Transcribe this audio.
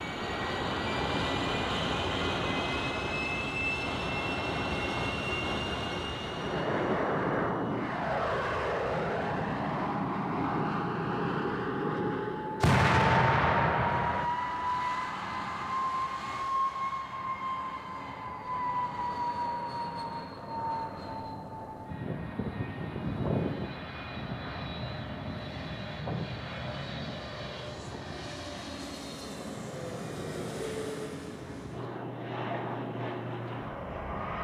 (no speech)